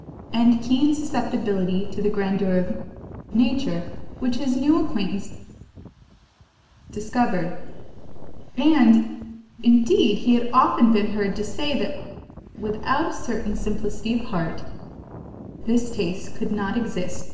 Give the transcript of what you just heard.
and keen susceptibility to the grandeur of nature which his new acquaintance discovered. And, indeed, he had often been heard to say that, without a certain simplicity of heart, this taste could not exist.